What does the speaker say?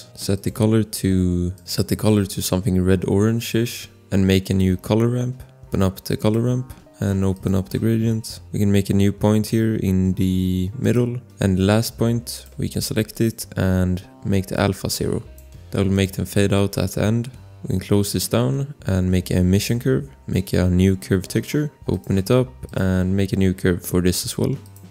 Set the color to something red-orange-ish and make a new color ramp. Open up the color ramp and open up the gradient. We can make a new point here in the middle, and the last point we can select it and make the alpha 0. That will make them fade out at the end. We can close this down and make an emission curve, make a new curve texture, open it up and make a new curve for this as well.